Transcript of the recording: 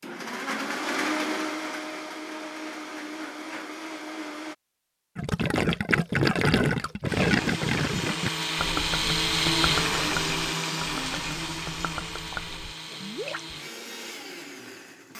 (no speech)